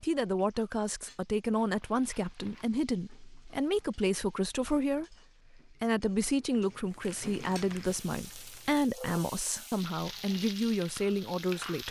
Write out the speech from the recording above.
See that the water casks are taken on at once, Captain, and hidden. And make a place for Christopher here. And at a beseeching look from Chris, he added with a smile, and Amos, somehow, and give you your sailing orders later.